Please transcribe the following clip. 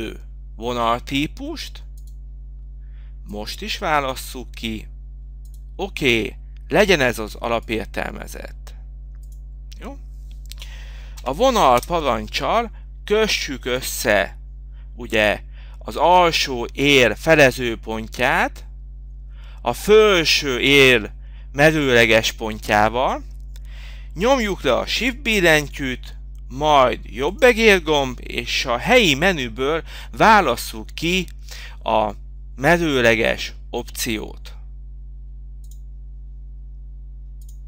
vonaltípust. Most is válasszuk ki. Oké, legyen ez az alapértelmezett. Jó? A vonal parancsal kössük össze ugye az alsó ér felezőpontját a felső ér merőleges pontjával, nyomjuk le a Shift billentyűt, majd jobb egérgomb, és a helyi menüből válasszuk ki a merőleges opciót.